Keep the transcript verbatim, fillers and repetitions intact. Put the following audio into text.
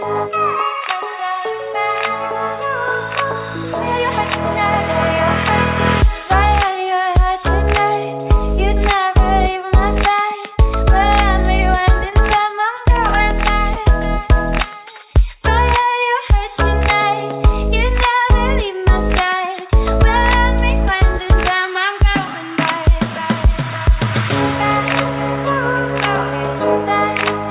(no speech)